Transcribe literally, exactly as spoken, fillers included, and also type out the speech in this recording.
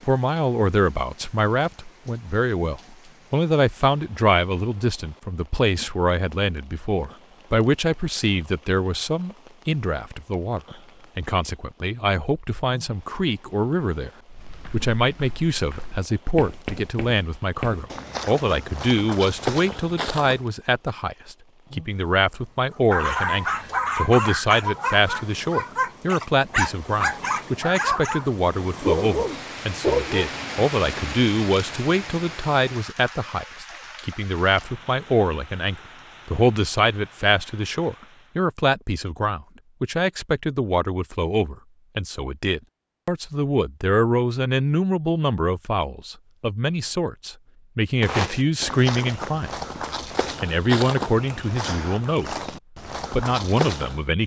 For a mile or thereabouts my raft went very well, only that I found it drive a little distant from the place where I had landed before, by which I perceived that there was some indraft of the water, and consequently I hoped to find some creek or river there, which I might make use of as a port to get to land with my cargo. All that I could do was to wait till the tide was at the highest, keeping the raft with my oar like an anchor, to hold the side of it fast to the shore, near a flat piece of ground, which I expected the water would flow over, and so it did. All that I could do was to wait till the tide was at the highest, keeping the raft with my oar like an anchor, to hold the side of it fast to the shore, near a flat piece of ground, which I expected the water would flow over, and so it did. In parts of the wood there arose an innumerable number of fowls, of many sorts, making a confused screaming and crying, and every one according to his usual note, but not one of them of any